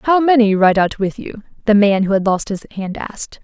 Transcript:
"How many ride out with you?" the man who had lost his hand asked.